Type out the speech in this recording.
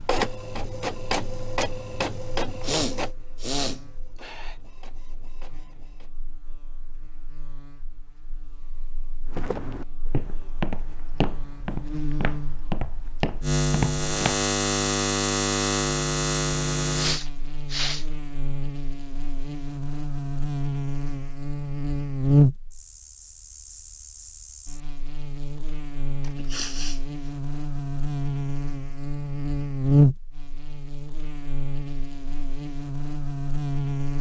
(no speech)